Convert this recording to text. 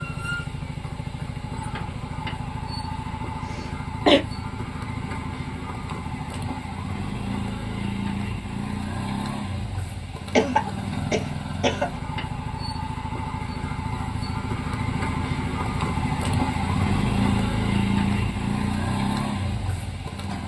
(no speech)